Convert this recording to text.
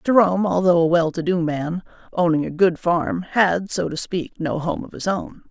Jerome, although a well-to-do man, owning a good farm, had, so to speak, no home of his own.